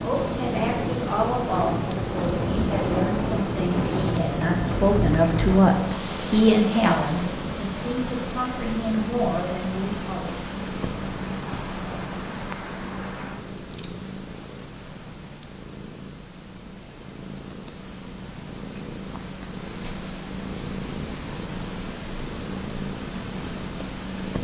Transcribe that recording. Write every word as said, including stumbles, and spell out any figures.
Both had acted all along, for he had learned some things he had not spoken of to us, he and Helen, and seemed to comprehend more than we hoped.